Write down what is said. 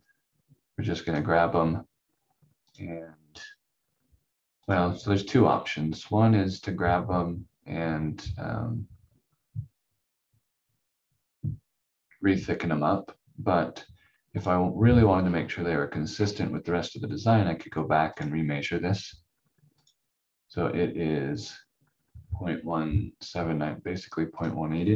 we're just going to grab them. And well, so there's two options. One is to grab them and re-thicken them up. But if I really wanted to make sure they were consistent with the rest of the design, I could go back and remeasure this. So it is 0.179, basically 0.180.